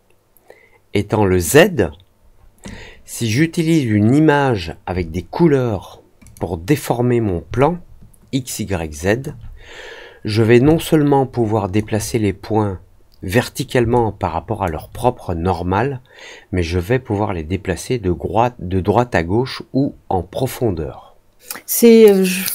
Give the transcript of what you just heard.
étant le Z. Si j'utilise une image avec des couleurs pour déformer mon plan X, Y, Z, je vais non seulement pouvoir déplacer les points verticalement par rapport à leur propre normale, mais je vais pouvoir les déplacer de droite à gauche ou en profondeur.